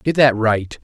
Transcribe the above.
Get that right.